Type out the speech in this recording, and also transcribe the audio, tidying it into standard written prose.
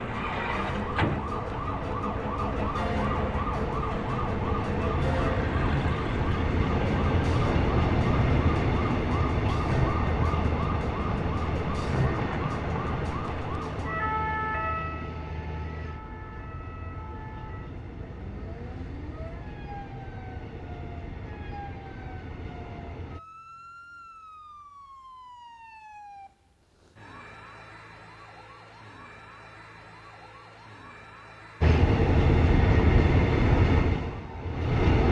(no speech)